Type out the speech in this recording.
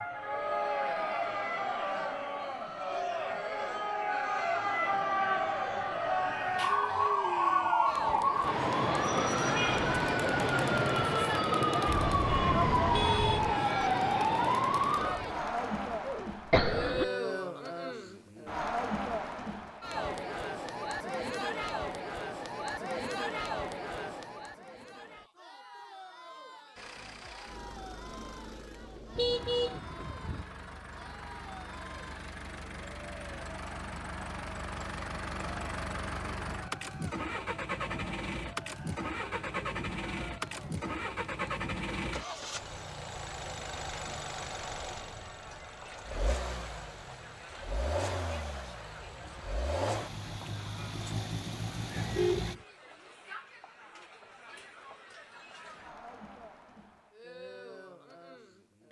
(no speech)